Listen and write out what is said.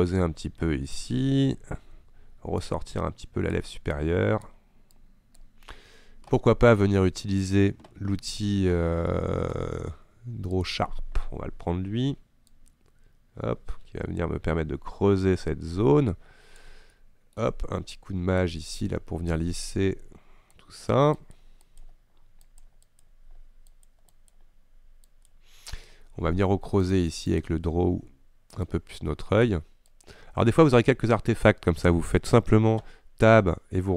Poser un petit peu ici. Ressortir un petit peu la lèvre supérieure. Pourquoi pas venir utiliser l'outil Draw Sharp. On va le prendre lui. Hop, qui va venir me permettre de creuser cette zone. Hop, un petit coup de mage ici là pour venir lisser tout ça. On va venir recreuser ici avec le draw un peu plus notre œil. Alors des fois vous aurez quelques artefacts comme ça, vous faites tout simplement tab et vous